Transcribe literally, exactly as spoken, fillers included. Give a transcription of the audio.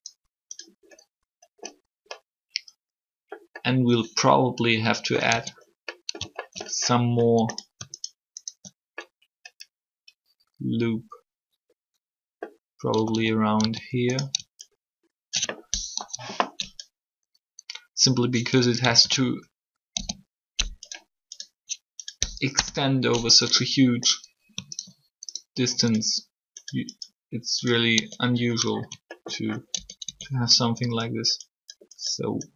And we'll probably have to add some more loop, probably around here, simply because it has to extend over such a huge distance. It's really unusual to, to have something like this. So